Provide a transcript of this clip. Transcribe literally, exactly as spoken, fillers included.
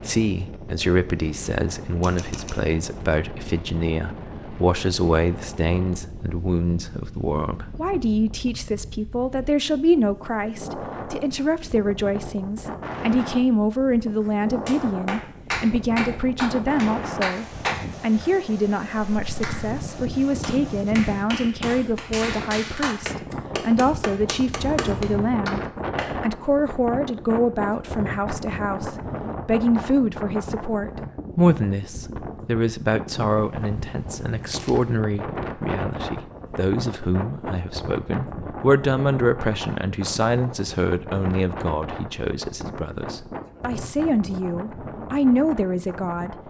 sea, as Euripides says in one of his plays about Iphigenia, washes away the stains and wounds of the world. Why do you teach this people that there shall be no Christ, to interrupt their rejoicings? And he came over into the land of Gideon, and began to preach unto them also. And here he did not have much success, for he was taken and bound and carried before the high priest, and also the chief judge over the land. And Korihor did go about from house to house, begging food for his support. More than this, there is about sorrow an intense and extraordinary reality. Those of whom I have spoken, who are dumb under oppression, and whose silence is heard only of God he chose as his brothers. I say unto you, I know there is a God,